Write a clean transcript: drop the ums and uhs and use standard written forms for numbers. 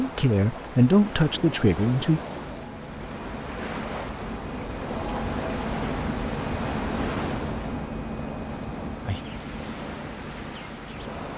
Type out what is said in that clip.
Take care and don't touch the trigger until